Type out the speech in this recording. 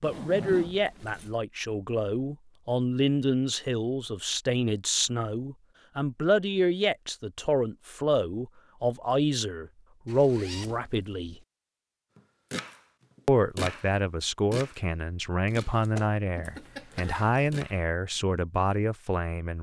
but redder yet that light shall glow on Linden's hills of stained snow, and bloodier yet the torrent flow of Iser rolling rapidly. Report like that of a score of cannons rang upon the night air, and high in the air soared a body of flame and